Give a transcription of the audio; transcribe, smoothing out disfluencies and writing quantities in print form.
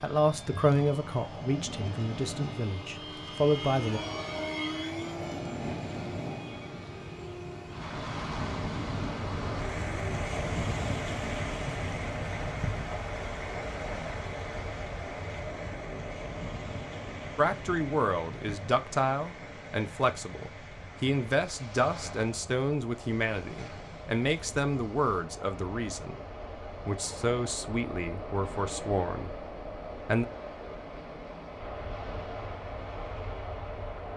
At last the crowing of a cock reached him from the distant village, followed by the... Refractory World is ductile and flexible. He invests dust and stones with humanity, and makes them the words of the reason, which so sweetly were forsworn. And